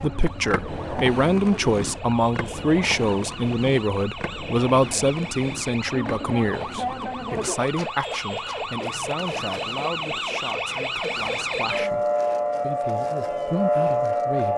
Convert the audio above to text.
The picture, a random choice among the 3 shows in the neighborhood, was about 17th century buccaneers. Exciting action and a soundtrack loud with shots and cutlass clashing. If you were thrown out of that grave